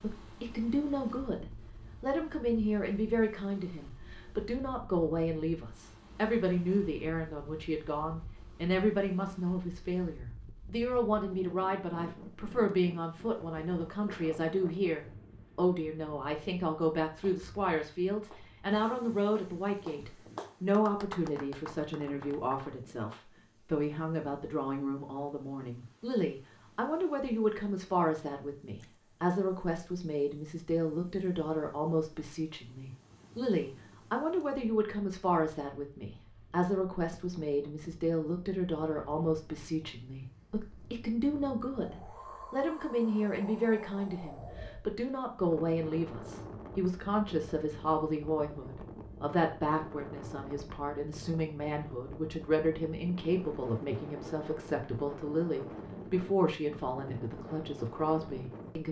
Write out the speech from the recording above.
But it can do no good. Let him come in here and be very kind to him, but do not go away and leave us. Everybody knew the errand on which he had gone, and everybody must know of his failure. The Earl wanted me to ride, but I prefer being on foot when I know the country as I do here. Oh dear, no, I think I'll go back through the Squire's fields and out on the road at the White Gate. No opportunity for such an interview offered itself, though he hung about the drawing room all the morning. Lily, I wonder whether you would come as far as that with me. As the request was made, Mrs. Dale looked at her daughter almost beseechingly. Lily, I wonder whether you would come as far as that with me. As the request was made, Mrs. Dale looked at her daughter almost beseechingly. But it can do no good. Let him come in here and be very kind to him, but do not go away and leave us. He was conscious of his hobbledehoyhood, of that backwardness on his part in assuming manhood which had rendered him incapable of making himself acceptable to Lily before she had fallen into the clutches of Crosbie.